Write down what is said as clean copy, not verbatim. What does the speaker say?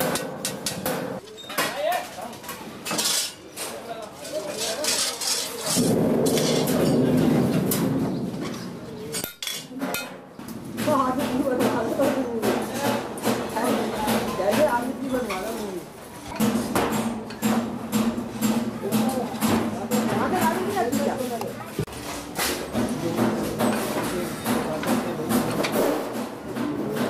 (no speech)